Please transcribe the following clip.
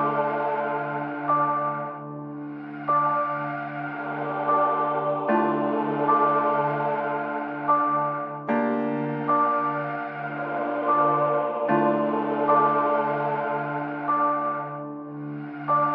(no speech)